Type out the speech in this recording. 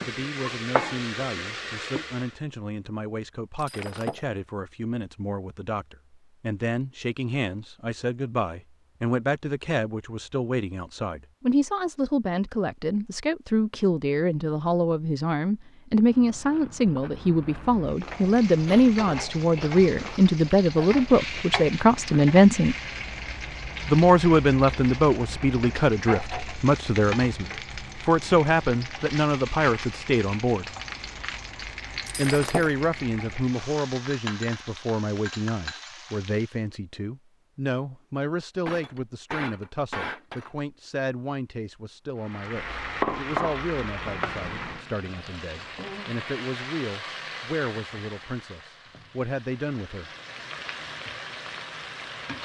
The deed was of no seeming value and slipped unintentionally into my waistcoat pocket as I chatted for a few minutes more with the doctor. And then, shaking hands, I said goodbye and went back to the cab which was still waiting outside. When he saw his little band collected, the scout threw Killdeer into the hollow of his arm, and making a silent signal that he would be followed, he led them many rods toward the rear, into the bed of a little brook which they had crossed in advancing. The Moors who had been left in the boat were speedily cut adrift, much to their amazement, for it so happened that none of the pirates had stayed on board. And those hairy ruffians of whom a horrible vision danced before my waking eyes, were they fancied too? No, my wrist still ached with the strain of a tussle. The quaint, sad wine taste was still on my lips. It was all real enough, I decided, starting up in bed. And if it was real, where was the little princess? What had they done with her?